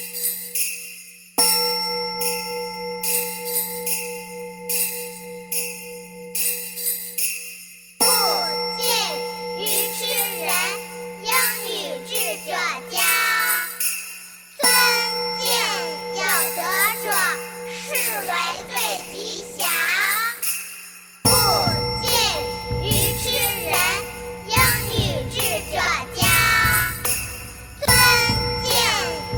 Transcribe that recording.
(no speech)